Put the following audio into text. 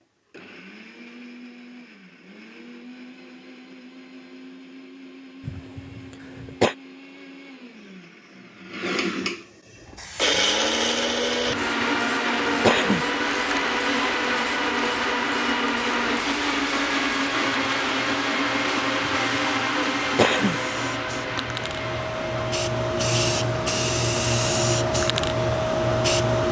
(no speech)